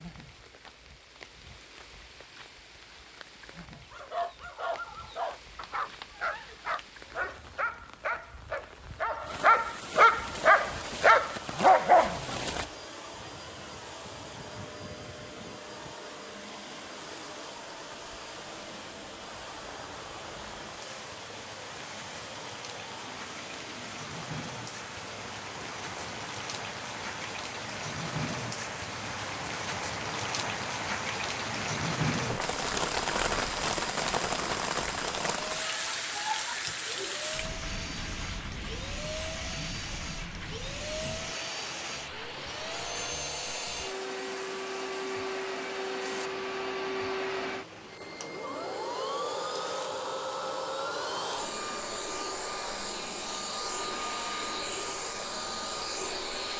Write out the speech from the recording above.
(no speech)